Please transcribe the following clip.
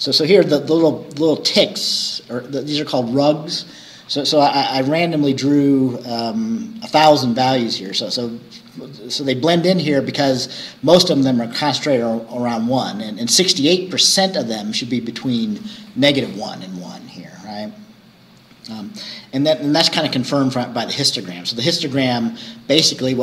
So here the little ticks, these are called rugs. So I randomly drew 1,000 values here. So they blend in here because most of them are concentrated around 1, and 68% of them should be between -1 and 1 here, right? And that's kind of confirmed by the histogram. So the histogram basically